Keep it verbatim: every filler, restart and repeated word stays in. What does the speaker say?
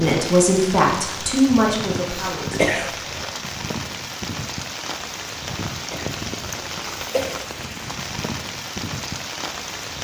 It was in fact too much overpowered.